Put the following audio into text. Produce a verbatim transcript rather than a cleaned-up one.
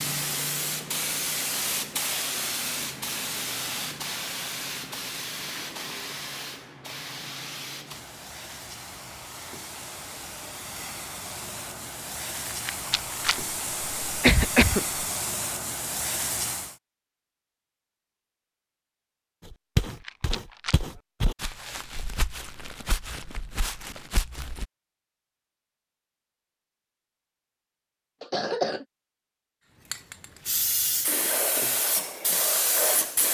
(no speech)